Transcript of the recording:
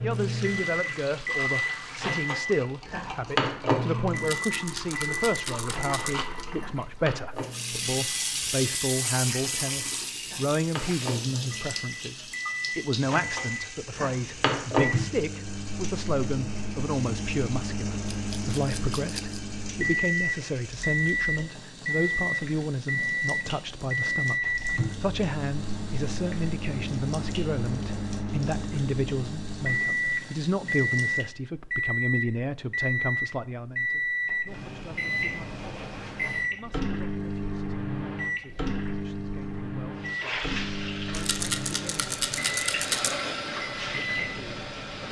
The others soon developed girth, or the sitting still habit, to the point where a cushioned seat in the first row of the party looked much better. Football, baseball, handball, tennis, rowing and pugilism are his preferences. It was no accident that the phrase "big stick" was the slogan of an almost pure muscular. As life progressed, it became necessary to send nutriment to those parts of the organism not touched by the stomach. Such a hand is a certain indication of the muscular element in that individual's makeup. He does not feel the necessity for becoming a millionaire to obtain comforts like the Alimentive, nor for struggling to keep up. The muscular regulatory system positions gained from wealth.